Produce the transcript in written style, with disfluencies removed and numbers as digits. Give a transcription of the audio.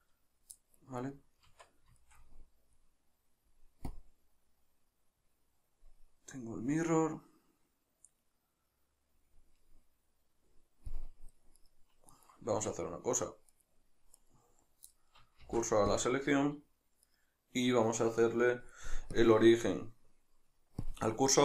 ¿vale? Tengo el mirror. Vamos a hacer una cosa. Cursor a la selección y vamos a hacerle el origen al cursor.